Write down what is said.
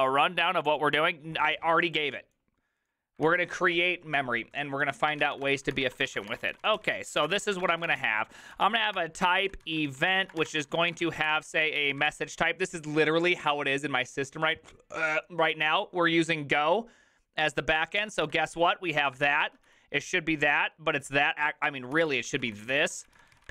a rundown of what we're doing? I already gave it. We're going to create memory, and we're going to find out ways to be efficient with it. Okay, so this is what I'm going to have. I'm going to have a type event, which is going to have, say, a message type. This is literally how it is in my system right now. We're using Go as the backend, so guess what? We have that. It should be that, but it's that. I mean, really, it should be this.